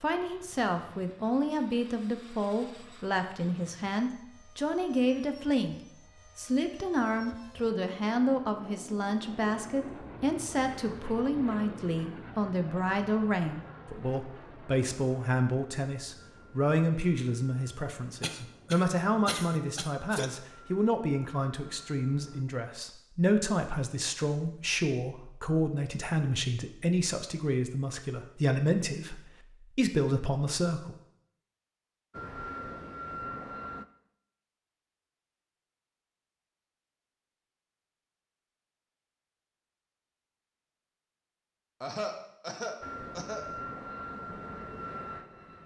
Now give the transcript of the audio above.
Finding himself with only a bit of the pole left in his hand, Johnny gave it a fling, slipped an arm through the handle of his lunch basket, and set to pulling mightily on the bridle rein. Football, baseball, handball, tennis, rowing and pugilism are his preferences. No matter how much money this type has, he will not be inclined to extremes in dress. No type has this strong, sure, coordinated hand machine to any such degree as the muscular. The Alimentive is built upon the circle.